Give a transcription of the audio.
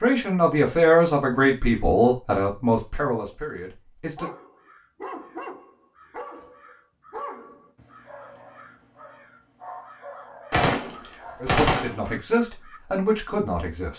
Administration of the affairs of a great people at a most perilous period is to... which did not exist and which could not exist.